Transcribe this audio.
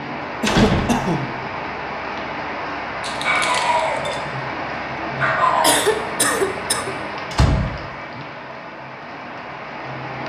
(no speech)